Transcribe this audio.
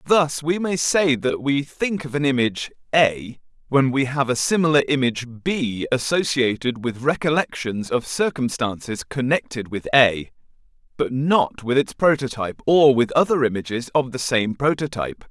Thus, we may say that we think of an image A when we have a similar image B associated with recollections of circumstances connected with A, but not with its prototype or with other images of the same prototype.